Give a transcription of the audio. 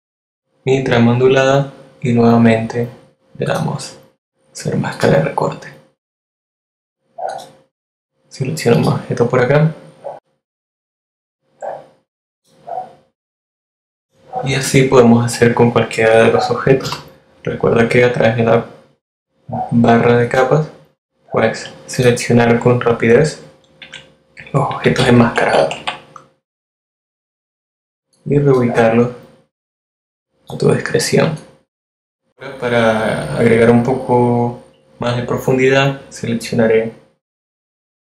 Mi trama ondulada y nuevamente le damos hacer máscara de recorte. Selecciono un objeto por acá. Y así podemos hacer con cualquiera de los objetos. Recuerda que a través de la barra de capas puedes seleccionar con rapidez los objetos enmascarados y reubicarlos a tu discreción. Para agregar un poco más de profundidad, seleccionaré